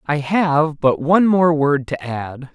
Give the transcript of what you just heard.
I have but one more word to add.